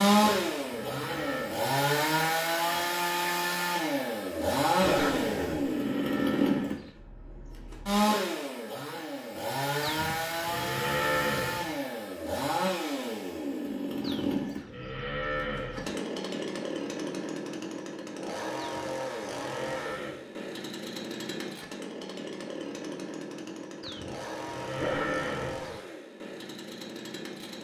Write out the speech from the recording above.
(no speech)